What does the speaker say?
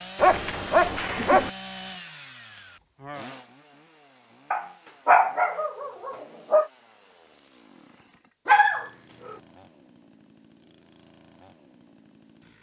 (no speech)